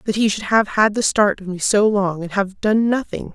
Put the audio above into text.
that he should have had the start of me so long and have done nothing.